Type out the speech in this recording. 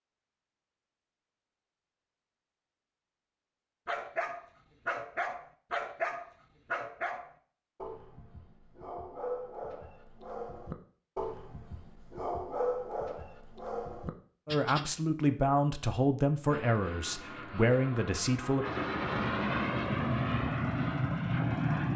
Are absolutely bound to hold them for errors, wearing the deceitful